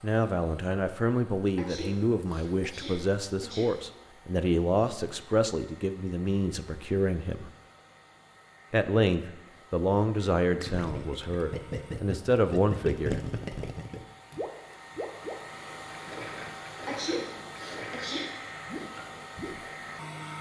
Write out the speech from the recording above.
Now, Valentine, I firmly believe that he knew of my wish to possess this horse, and that he lost expressly to give me the means of procuring him. At length, the long-desired sound was heard, and instead of one figure,